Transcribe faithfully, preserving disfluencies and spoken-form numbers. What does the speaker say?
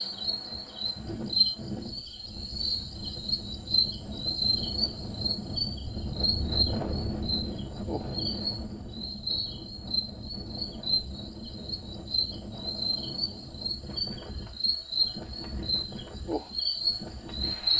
Oh. Oh.